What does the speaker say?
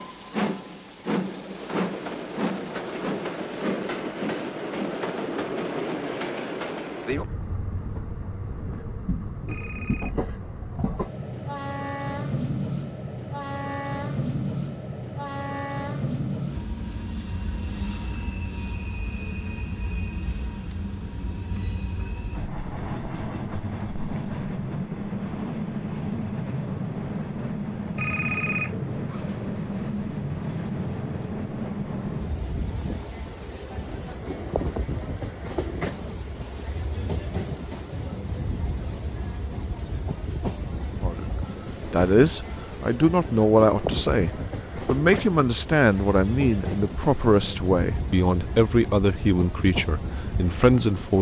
That is, I do not know what I ought to say, but make him understand what I mean in the properest way. Beyond every other human creature, in friends and foes